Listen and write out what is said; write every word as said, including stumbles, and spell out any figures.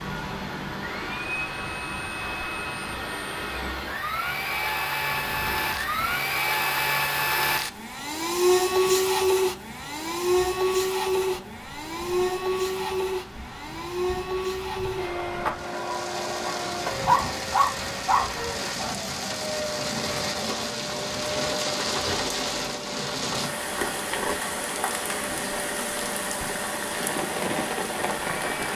(no speech)